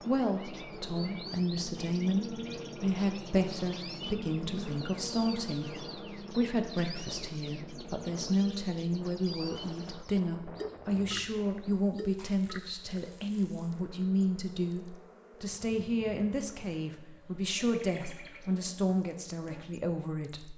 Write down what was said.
Well, Tom and Mr. Damon, you had better begin to think of starting. We've had breakfast here, but there's no telling where we will eat dinner. Are you sure you won't be tempted to tell anyone what you mean to do? To stay here in this cave will be sure death when the storm gets directly over it.